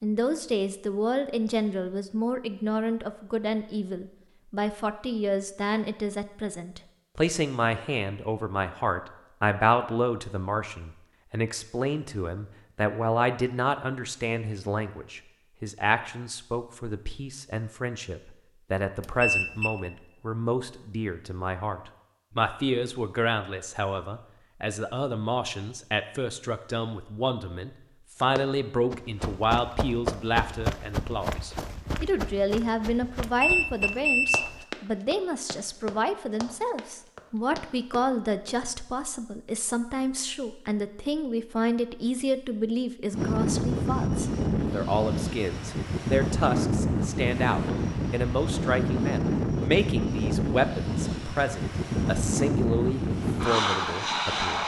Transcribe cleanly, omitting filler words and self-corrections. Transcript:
In those days, the world in general was more ignorant of good and evil by 40 years than it is at present. Placing my hand over my heart, I bowed low to the Martian and explained to him that while I did not understand his language, his actions spoke for the peace and friendship that at the present moment were most dear to my heart. My fears were groundless, however, as the other Martians, at first struck dumb with wonderment, finally broke into wild peals of laughter and applause. It would really have been a providing for the winds, but they must just provide for themselves. What we call the just possible is sometimes true, and the thing we find it easier to believe is grossly false. Their olive skins, their tusks stand out in a most striking manner, making these weapons present a singularly formidable appearance.